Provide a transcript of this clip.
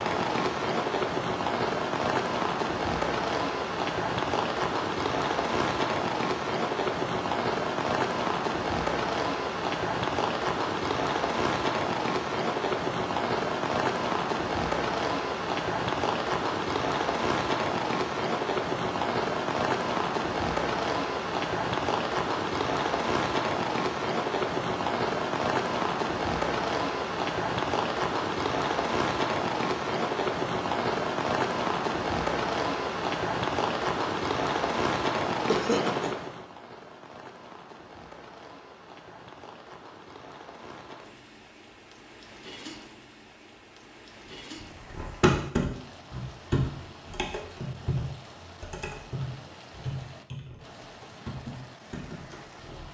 (no speech)